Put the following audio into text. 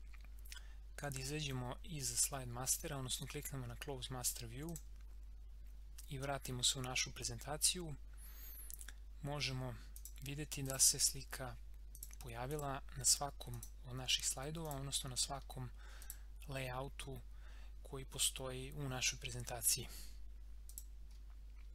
Kad izađemo iz Slide Mastera, odnosno kliknemo na Close Master View i vratimo se u našu prezentaciju, možemo vidjeti da se slika pojavila na svakom od naših slajdova, odnosno na svakom layoutu koji postoji u našoj prezentaciji.